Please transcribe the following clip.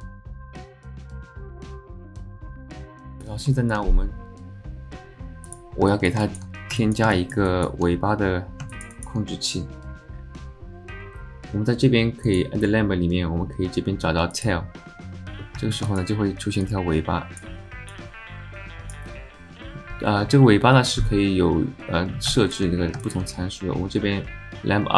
然后现在呢，我要给它添加一个尾巴的控制器。我们在这边可以 add lamb 里面，我们可以这边找到 tail， 这个时候呢就会出现一条尾巴。这个尾巴呢是可以有设置那个不同参数的。我们这边 lamb